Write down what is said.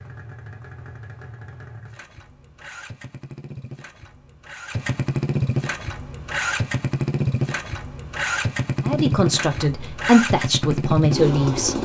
Constructed and thatched with palmetto leaves.